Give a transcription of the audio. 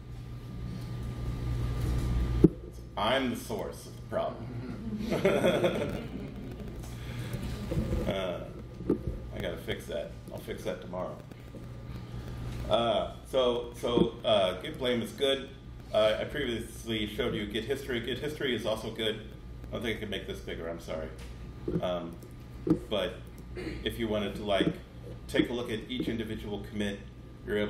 I'm the source of the problem. I gotta fix that. I'll fix that tomorrow. Git blame is good. I previously showed you Git history. Git history is also good. I don't think I can make this bigger, I'm sorry. But if you wanted to take a look at each individual commit, you're able